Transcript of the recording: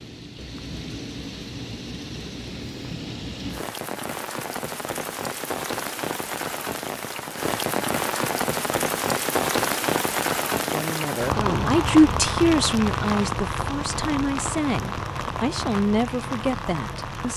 I drew tears from your eyes the first time I sang. I shall never forget that.